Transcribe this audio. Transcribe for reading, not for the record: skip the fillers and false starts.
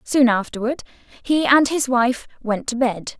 Soon afterward, he and his wife went to bed.